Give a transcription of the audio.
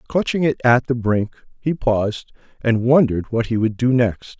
Clutching it at the brink, he paused and wondered what he would do next.